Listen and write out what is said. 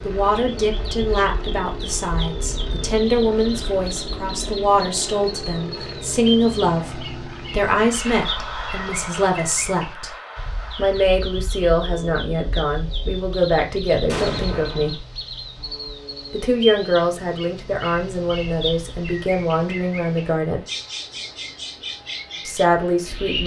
The water dipped and lapped about the sides. A tender woman's voice across the water stole to them, singing of love. Their eyes met, and Mrs. Levis slept. My maid Lucille has not yet gone. We will go back together. Don't think of me. The two young girls had linked their arms in one another's and began wandering round the garden. Sadly, sweet